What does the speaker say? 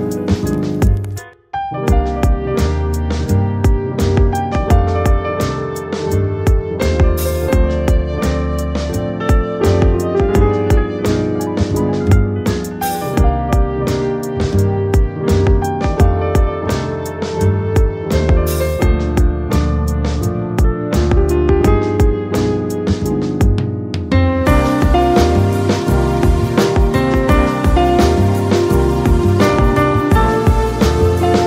(no speech)